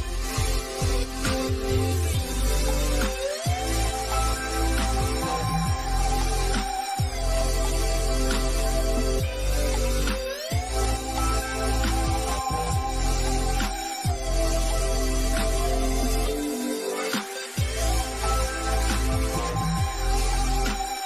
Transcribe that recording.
(no speech)